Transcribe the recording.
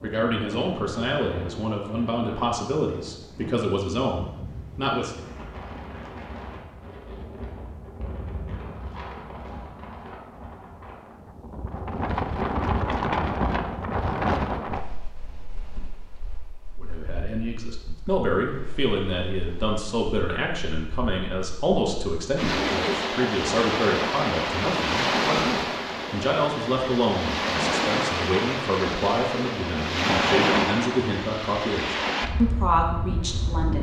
regarding his own personality as one of unbounded possibilities, because it was his own, not whiskey. Would have had any existence. Milbury, feeling that he had done so bitter action and coming as almost to extending his previous arbitrary conduct to nothing, and Giles was left alone in suspense and waiting for a reply from the divinity, shading the ends of the hint on calculation. Prague reached London.